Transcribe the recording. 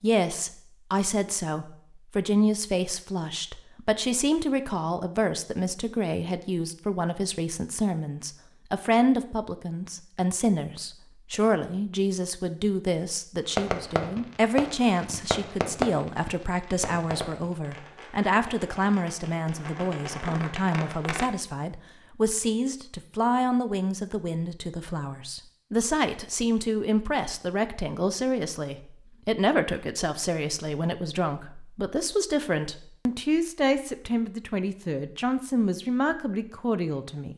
"Yes, I said so." Virginia's face flushed, but she seemed to recall a verse that Mr. Gray had used for one of his recent sermons, "A friend of publicans and sinners." Surely Jesus would do this that she was doing. Every chance she could steal after practice hours were over, and after the clamorous demands of the boys upon her time were fully satisfied, was seized to fly on the wings of the wind to the flowers. The sight seemed to impress the rectangle seriously. It never took itself seriously when it was drunk, but this was different. On Tuesday, September the 23rd, Johnson was remarkably cordial to me.